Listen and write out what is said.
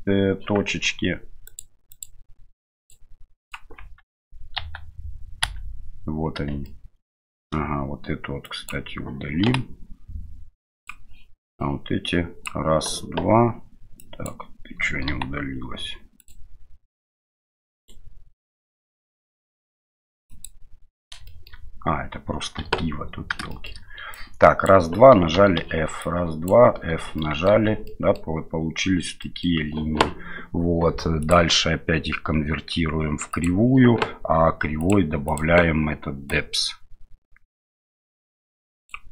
точечки. Вот они. Ага, вот эту вот, кстати, удалим. А вот эти раз, два. Так, ты что, не удалилась? А, это просто пиво тут, елки. Так, раз, два, нажали F. Раз, два, F нажали. Да, получились такие линии. Вот. Дальше опять их конвертируем в кривую. А кривой добавляем этот Depth.